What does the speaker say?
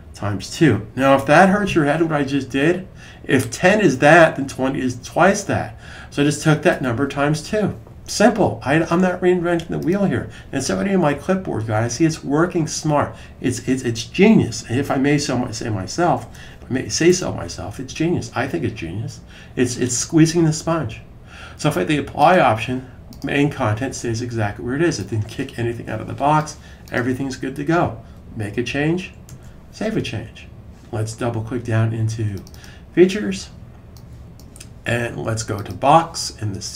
times 2. Now, if that hurts your head, what I just did, if 10 is that, then 20 is twice that. So I just took that number times 2. Simple. I'm not reinventing the wheel here. And so in my clipboard, guys, see, it's working smart. It's genius. And if I may say myself, it's genius. I think it's genius. It's squeezing the sponge. So if I hit the apply option, main content stays exactly where it is. It didn't kick anything out of the box. Everything's good to go. Make a change, save a change. Let's double click down into features, and let's go to box in the